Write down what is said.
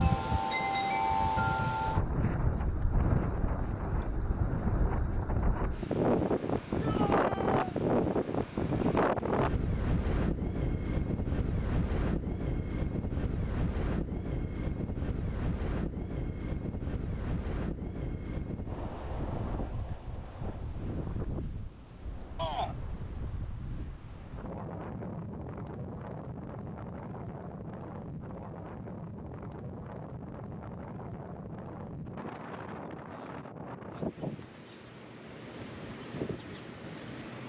(no speech)